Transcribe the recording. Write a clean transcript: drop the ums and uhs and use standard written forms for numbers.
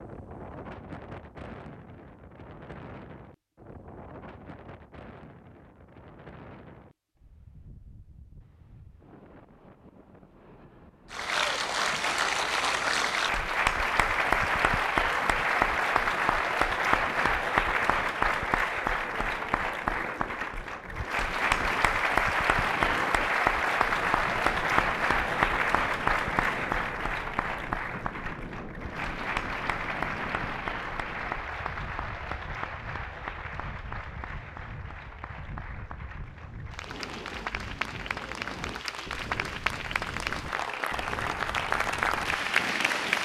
(no speech)